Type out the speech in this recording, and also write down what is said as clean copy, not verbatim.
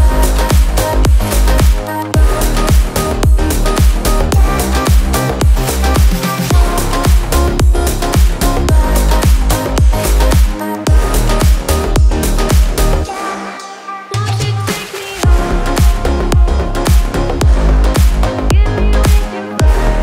(no speech)